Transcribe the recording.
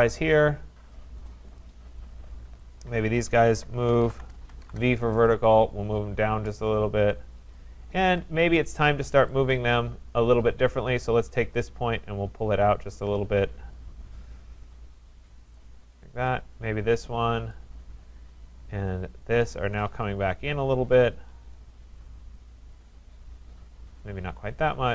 guys here. Maybe these guys move. V for vertical, we'll move them down just a little bit. And maybe it's time to start moving them a little bit differently. So let's take this point and we'll pull it out just a little bit. Like that. Maybe this one and this are now coming back in a little bit. Maybe not quite that much.